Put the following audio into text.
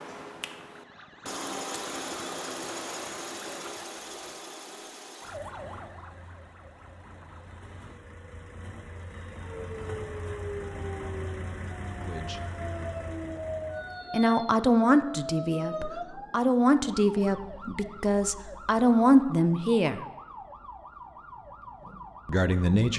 And now I don't want to divvy up. I don't want to divvy up because I don't want them here. Regarding the nature